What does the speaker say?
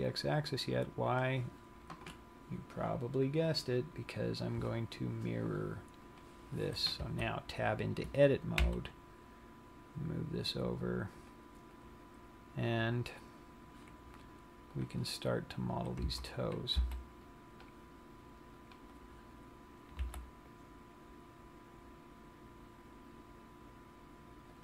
x-axis yet. Why? You probably guessed it, because I'm going to mirror this. So now tab into edit mode, move this over, and we can start to model these toes.